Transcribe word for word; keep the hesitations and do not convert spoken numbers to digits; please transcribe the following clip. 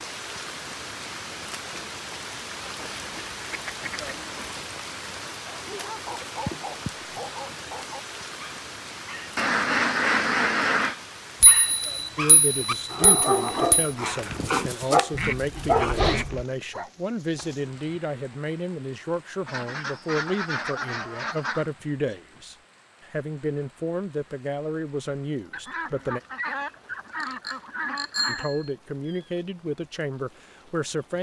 Feel that it is due to me to tell you something, and also to make to you an explanation. One visit indeed I had made him in his Yorkshire home before leaving for India of but a few days, having been informed that the gallery was unused, but the I'm told it communicated with a chamber where Sir Francis